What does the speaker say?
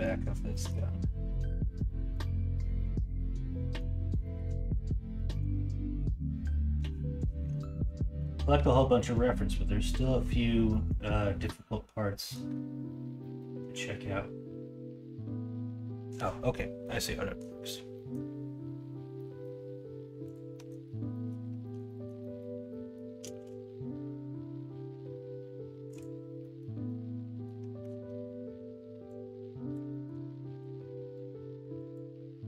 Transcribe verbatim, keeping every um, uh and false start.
back of this gun. Collect a whole bunch of reference, but there's still a few uh, difficult parts to check out. Oh, okay. I see how that works.